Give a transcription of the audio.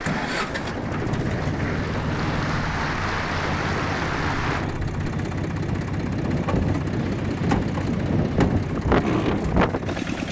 (no speech)